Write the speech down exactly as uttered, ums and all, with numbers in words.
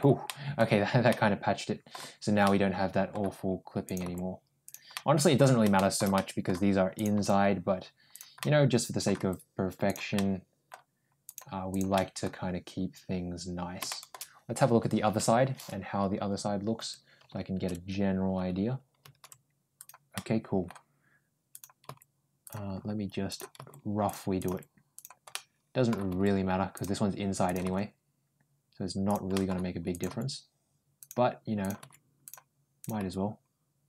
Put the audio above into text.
Oh, okay, that, that kind of patched it. So now we don't have that awful clipping anymore. Honestly, it doesn't really matter so much because these are inside, but, you know, just for the sake of perfection, uh, we like to kind of keep things nice. Let's have a look at the other side and how the other side looks so I can get a general idea. Okay, cool. Uh, let me just roughly do it. Doesn't really matter because this one's inside anyway. So it's not really going to make a big difference, but you know, might as well.